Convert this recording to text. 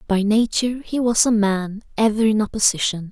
By nature he was a man ever in opposition.